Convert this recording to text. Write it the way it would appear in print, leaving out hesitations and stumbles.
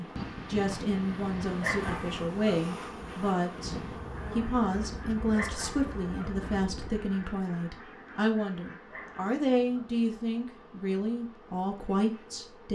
just in one's own superficial way, but he paused and glanced swiftly into the fast-thickening twilight. I wonder, are they, do you think, really all quite